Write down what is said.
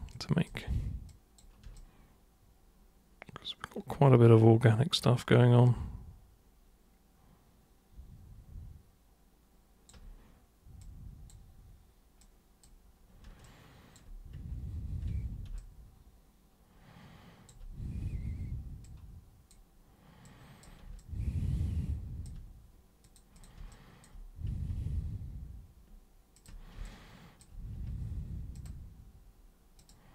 to make, because we've got quite a bit of organic stuff going on.